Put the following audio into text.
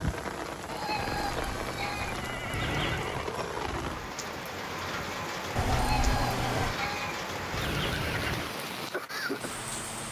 (no speech)